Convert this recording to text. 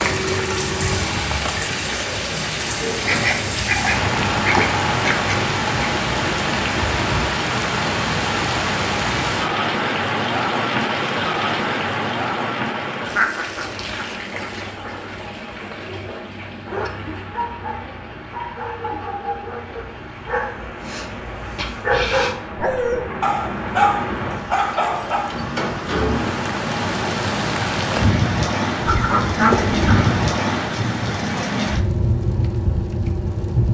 (no speech)